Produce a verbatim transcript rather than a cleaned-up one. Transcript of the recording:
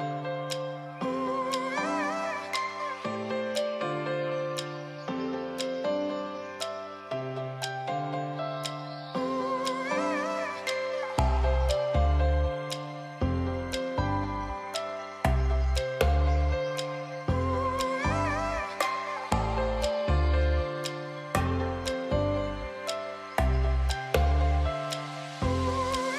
(no speech)